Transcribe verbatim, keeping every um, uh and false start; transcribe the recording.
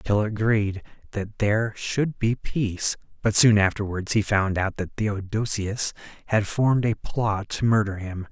Hitler agreed that there should be peace, but soon afterwards he found out that Theodosius had formed a plot to murder him.